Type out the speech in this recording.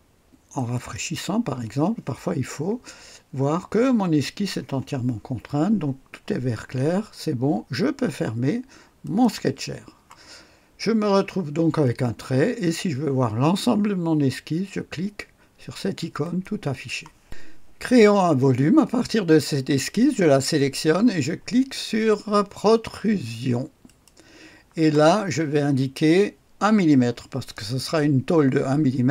En rafraîchissant par exemple, parfois il faut voir que mon esquisse est entièrement contrainte, donc tout est vert clair, c'est bon, je peux fermer mon sketcher. Je me retrouve donc avec un trait, et si je veux voir l'ensemble de mon esquisse, je clique sur cette icône tout affichée. Créons un volume. À partir de cette esquisse, je la sélectionne et je clique sur protrusion. Et là, je vais indiquer 1 mm, parce que ce sera une tôle de 1 mm.